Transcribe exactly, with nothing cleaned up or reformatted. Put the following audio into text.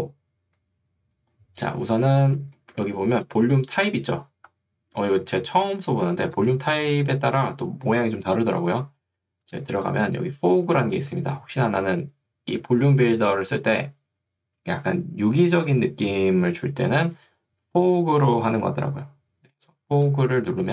자, 우선은 여기 보면 볼륨 타입 있죠? 어, 이거 제가 처음 써보는데 볼륨 타입에 따라 또 모양이 좀 다르더라고요. 제가 들어가면 여기 포그라는 게 있습니다. 혹시나 나는 이 볼륨 빌더를 쓸 때 약간 유기적인 느낌을 줄 때는 포그로 하는 거 같더라고요. 그래서 포그를 누르면